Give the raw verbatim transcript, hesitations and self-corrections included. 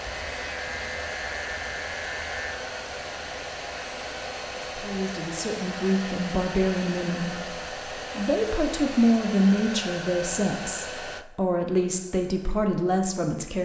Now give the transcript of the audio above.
Praised in certain Greek and barbarian women, they partook more of the nature of their sex, or at least they departed less from its character.